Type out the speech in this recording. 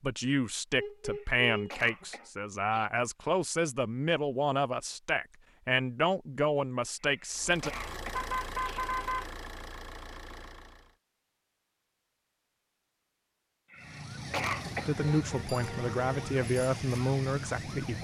But you stick to pancakes, says I, as close as the middle one of a stack, and don't go and mistake sentence. To the neutral point where the gravity of the Earth and the Moon are exactly equal.